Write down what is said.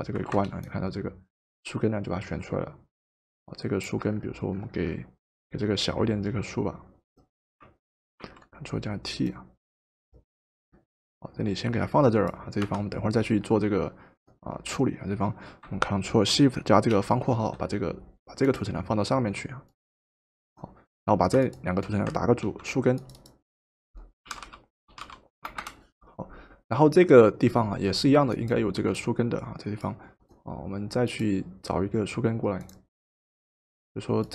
把这个关了，你看到这个树根呢就把它选出来了。这个树根，比如说我们给这个小一点的这棵树吧 ，Ctrl 加 T 啊。这里先给它放在这儿啊，这地方我们等会儿再去做这个处理啊。这地方我们 Ctrl Shift 加这个方括号，把这个图层呢放到上面去啊。好，然后把这2个图层打个树根。好，然后这个地方啊也是一样的，应该有这个树根的啊。这地方我们再去找一个树根过来，比如说